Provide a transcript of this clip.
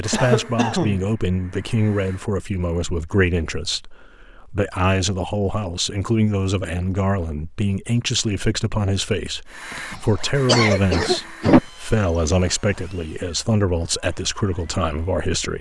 The dispatch box being opened, the king read for a few moments with great interest, the eyes of the whole house, including those of Anne Garland, being anxiously fixed upon his face, for terrible events fell as unexpectedly as thunderbolts at this critical time of our history.